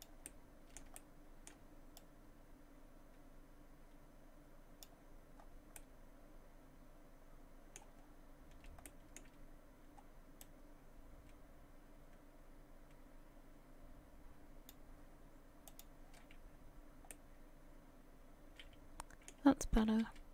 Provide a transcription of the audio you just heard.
That's better.